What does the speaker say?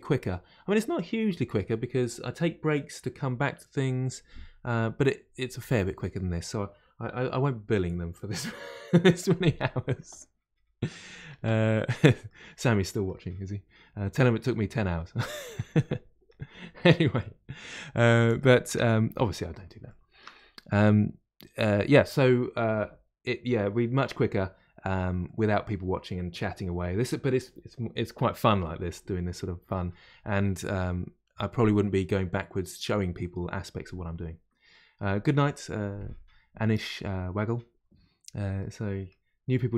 quicker. I mean, it's not hugely quicker because I take breaks to come back to things, but it's a fair bit quicker than this, so I won't be billing them for this this many hours. Sammy's still watching, is he? Tell him it took me 10 hours. Anyway, but obviously I don't do that. Yeah, so it'd be much quicker without people watching and chatting away. But it's quite fun like this, doing this sort of fun, and I probably wouldn't be going backwards showing people aspects of what I'm doing. Good night, Anish Waggle. So new people